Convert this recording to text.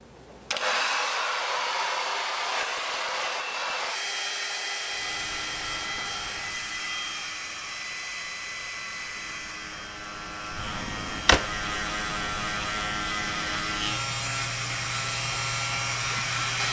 (no speech)